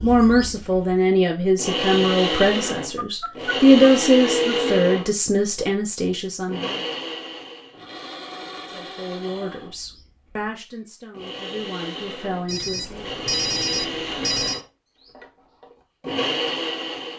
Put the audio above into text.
more merciful than any of his ephemeral predecessors. Theodosius III dismissed Anastasius unharmed. The holy orders thrashed and stoned everyone who fell into his hands.